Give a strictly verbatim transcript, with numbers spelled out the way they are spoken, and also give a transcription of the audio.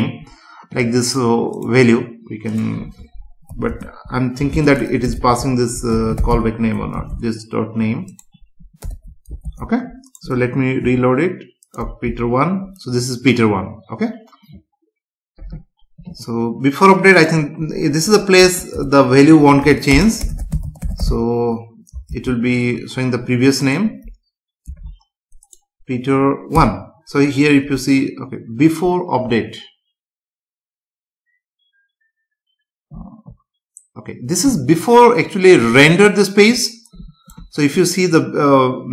like this uh, value we can, but I'm thinking that it is passing this uh, callback name or not, this dot name. Okay, so let me reload it of Peter one. So this is Peter one. Okay, so before update, I think this is the place the value won't get changed, so it will be showing the previous name, Peter one. So here if you see, okay, before update, okay, this is before actually rendered this page. So if you see the uh,